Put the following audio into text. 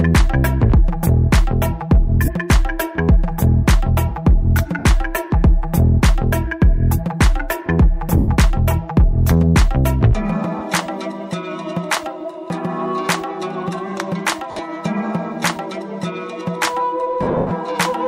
(no speech)